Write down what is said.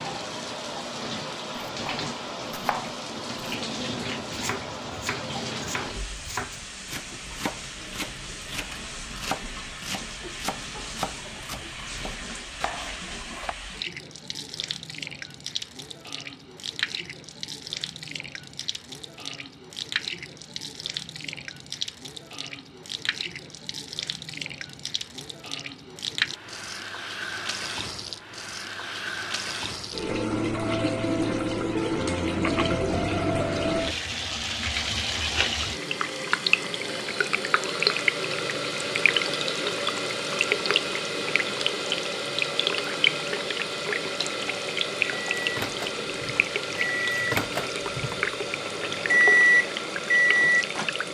(no speech)